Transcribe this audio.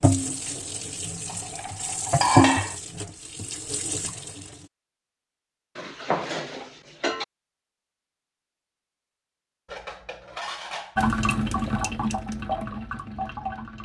(no speech)